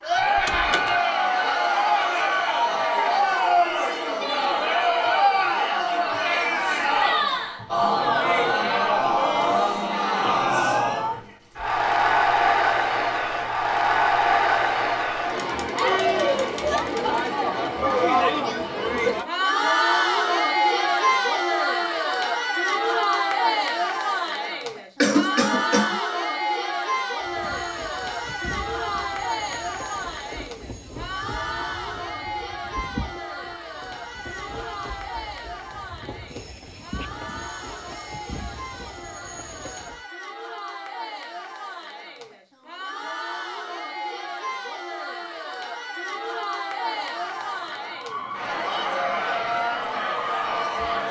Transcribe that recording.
(no speech)